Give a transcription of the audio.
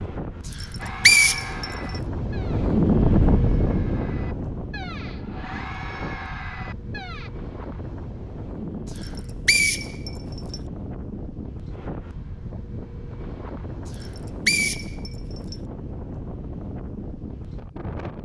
(no speech)